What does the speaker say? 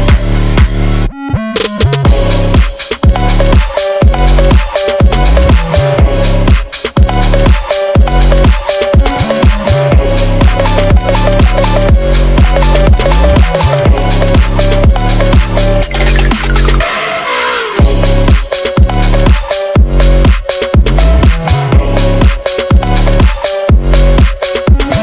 (no speech)